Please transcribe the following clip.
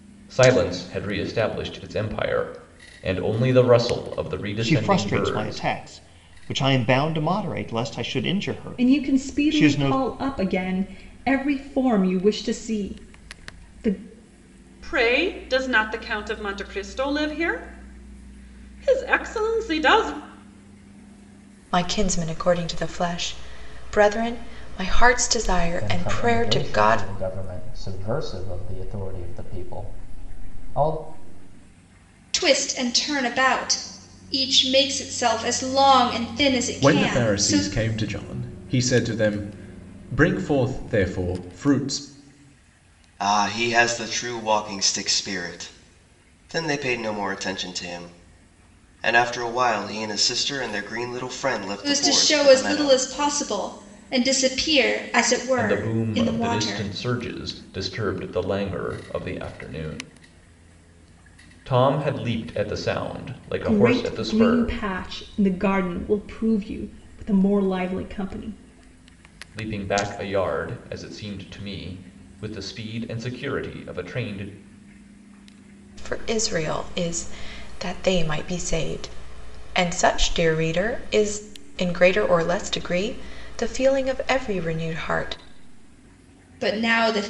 Silence had re-established its empire, and only the rustle of the redescending birds. She frustrates my attacks, which I am bound to moderate lest I should injure her. And you can speedily call up again every form you wish to see. Pray, does not the Count of Monte Cristo live here? His Excellency does. My kinsmen according to the flesh, brethren, my heart's desire and prayer to God. The government subversive of the authority of the people. All twist and turn about. Each makes itself as long and thin as it can. When the Pharisees came to John, he said to them, "Bring forth, therefore, fruits." Ah, he has the true walking stick spirit. Then they paid no more attention to him. And after a while, he and his sister and their green little friend left the forest. It was to show as little as possible, and disappear, as it were, in the water. And the boom of the distant surges disturbed the languor of the afternoon. Tom had leaped at the sound, like a horse at the spur. The green patch in the garden will prove you with a more lively company. Leaping back a yard, as it seemed to me, with the speed and security of a trained... For Israel is that they might be saved. And such, dear reader, is, in greater or less degree, the feeling of every renewed heart. But now the